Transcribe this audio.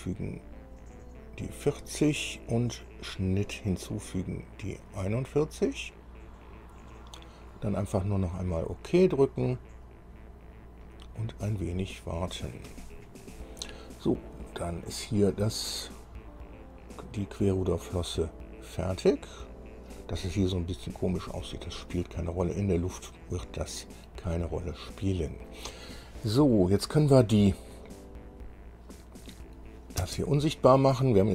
Fügen die 40 und Schnitt hinzufügen die 41. Dann einfach nur noch einmal OK drücken und ein wenig warten. So, dann ist hier die Querruderflosse fertig. Dass es hier so ein bisschen komisch aussieht, das spielt keine Rolle. In der Luft wird das keine Rolle spielen. So, jetzt können wir das hier unsichtbar machen. Wir haben